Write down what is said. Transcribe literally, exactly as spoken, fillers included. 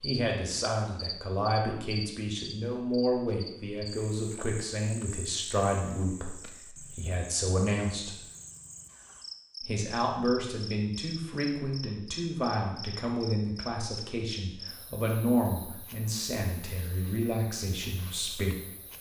He had decided that Calliope Catesby should no more wake the echoes of quicksand with his strident whoop. He had so announced. His outburst had been too frequent and too violent to come within the classification of a normal and sanitary relaxation of spirit.